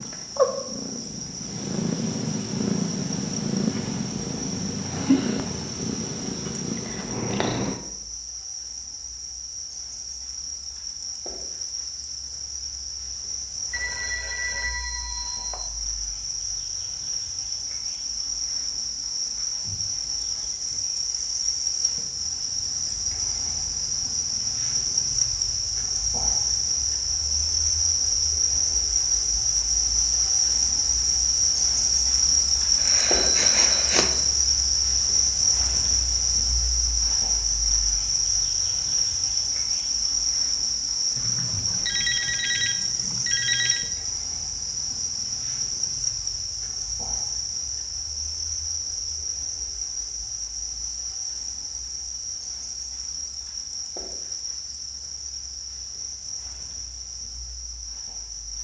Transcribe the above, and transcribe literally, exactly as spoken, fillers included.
(no speech)